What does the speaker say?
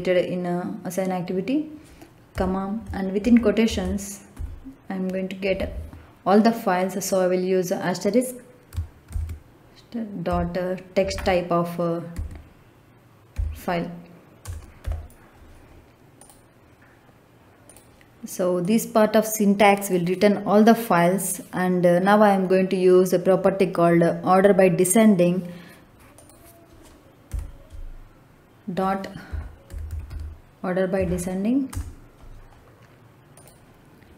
in assign activity, comma, and within quotations I am going to get all the files, so I will use asterisk dot text type of file. So this part of syntax will return all the files, and now I am going to use a property called order by descending dot order by descending